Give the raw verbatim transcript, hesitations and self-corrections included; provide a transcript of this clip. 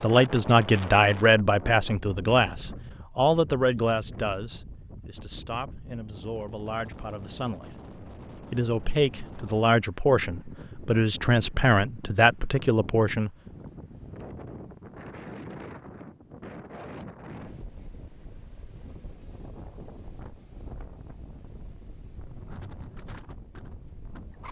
The light does not get dyed red by passing through the glass. All that the red glass does is to stop and absorb a large part of the sunlight. It is opaque to the larger portion, but it is transparent to that particular portion.